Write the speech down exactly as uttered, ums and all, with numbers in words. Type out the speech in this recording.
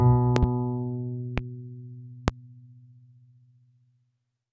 (no speech)